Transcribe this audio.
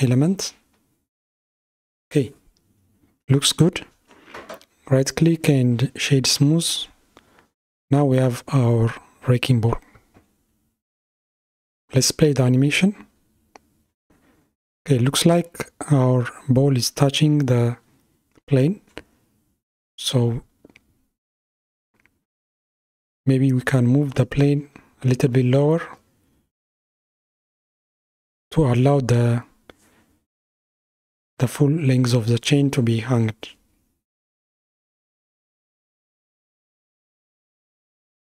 element. Okay, looks good. Right click and shade smooth. Now we have our wrecking ball. Let's play the animation. Okay, looks like our ball is touching the plane. So maybe we can move the plane a little bit lower to allow the full length of the chain to be hung.